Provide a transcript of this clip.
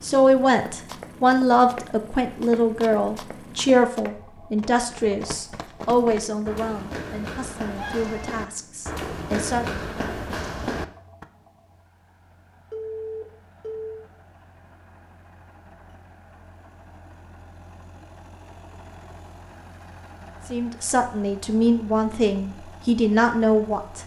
So we went. One loved a quaint little girl, cheerful, industrious, always on the run and hustling through her tasks. And so seemed suddenly to mean one thing. He did not know what.